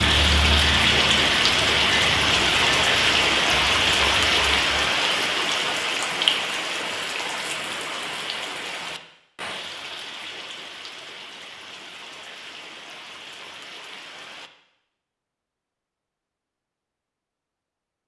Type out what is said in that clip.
(no speech)